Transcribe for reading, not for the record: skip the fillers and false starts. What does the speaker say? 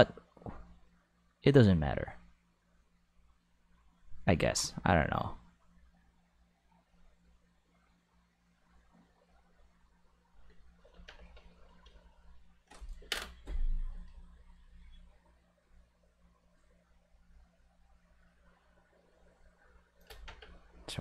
it doesn't matter. I guess. I don't know.